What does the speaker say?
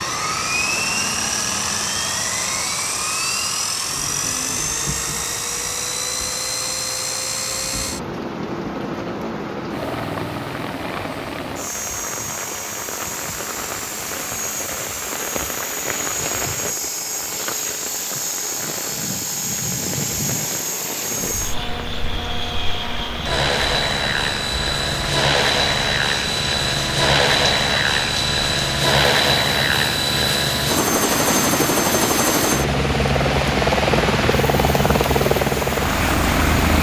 (no speech)